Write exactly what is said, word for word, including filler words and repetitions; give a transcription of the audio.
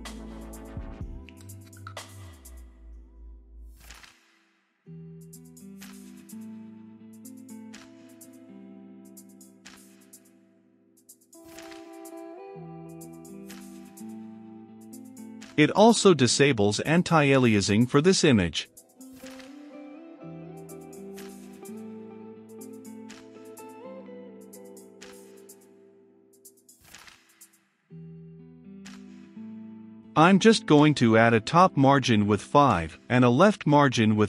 It also disables anti-aliasing for this image. I'm just going to add a top margin with five and a left margin with